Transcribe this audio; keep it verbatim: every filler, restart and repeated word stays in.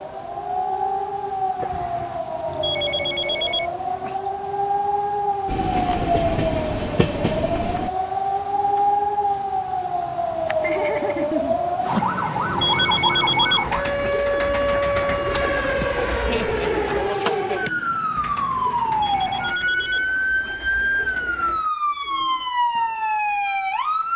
(no speech)